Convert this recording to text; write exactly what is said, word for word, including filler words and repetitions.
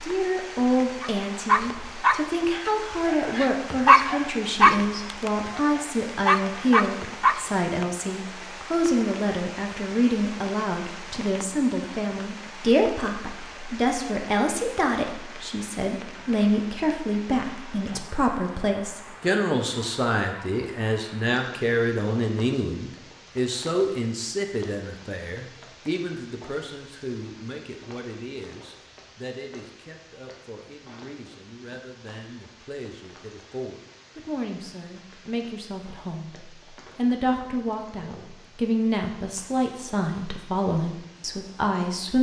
Dear old auntie, to think how hard at work for her country she is, while I sit idle here, sighed Elsie, closing the letter after reading aloud to the assembled family. Dear Papa, that's where Elsie thought it, she said, laying it carefully back in its proper place. General society, as now carried on in England, is so insipid an affair, even to the persons who make it what it is, that it is kept up for any reason rather than the pleasure it affords. Good morning, sir. Make yourself at home. And the doctor walked out, giving Nap a slight sign to follow him, with eyes swimming